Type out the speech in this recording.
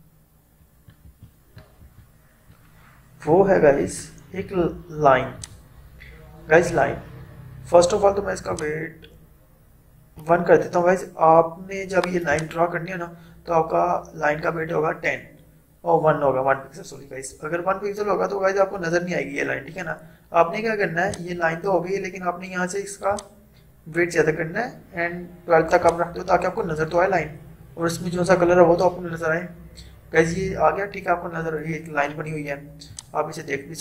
वो है गाइस एक line, guys line. First of all तो मैं इसका वेट 1 कर देता हूँ गाइस। आपने जब ये लाइन ड्रॉ करनी है ना तो आपका लाइन का वेट होगा 10 और 1 होगा 1 पिक्सल, सॉरी गाइस। अगर 1 पिक्सल होगा तो गाइस आपको नजर नहीं आएगी ये लाइन, ठीक है ना। आपने क्या करना है, ये लाइन तो हो गई है लेकिन आपने यहाँ से इसका वेट ज़्यादा करना है एंड 12 तक आप रखते हो ताकि आपको नज़र तो आए लाइन, और इसमें जो सा कलर है वो तो आपको नजर आए। गाइस ये आ गया, ठीक है, आपको नजर, ये लाइन बनी हुई है, आप इसे देख भी